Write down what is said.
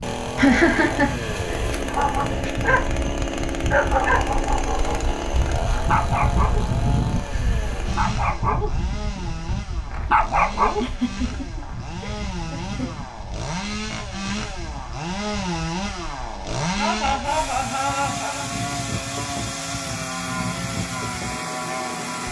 (no speech)